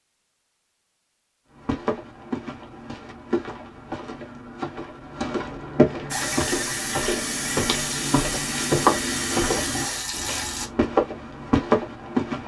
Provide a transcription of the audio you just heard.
(no speech)